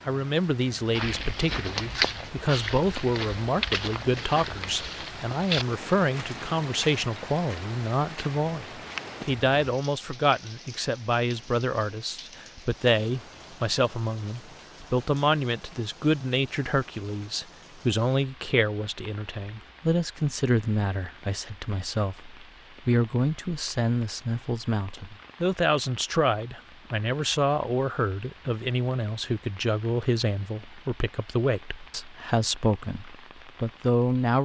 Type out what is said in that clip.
I remember these ladies particularly because both were remarkably good talkers, and I am referring to conversational quality, not to volume. He died almost forgotten except by his brother artists, but they, myself among them, built a monument to this good-natured Hercules, whose only care was to entertain. Let us consider the matter, I said to myself. We are going to ascend the Sneffels Mountain. Though thousands tried, I never saw or heard of anyone else who could juggle his anvil or pick up the weight. Has spoken, but though now